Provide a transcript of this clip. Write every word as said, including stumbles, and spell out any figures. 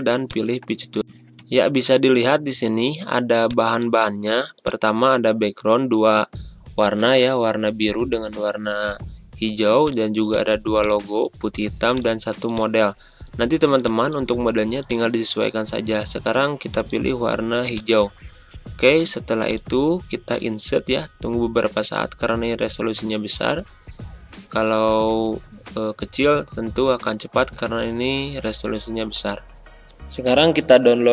dan pilih pitch tool. Ya, bisa dilihat di sini ada bahan-bahannya. Pertama ada background dua warna ya, warna biru dengan warna hijau, dan juga ada dua logo putih hitam dan satu model. Nanti teman-teman untuk modelnya tinggal disesuaikan saja. Sekarang kita pilih warna hijau. Oke, setelah itu kita insert ya, tunggu beberapa saat karena resolusinya besar. Kalau e, kecil tentu akan cepat karena ini resolusinya besar. Sekarang kita download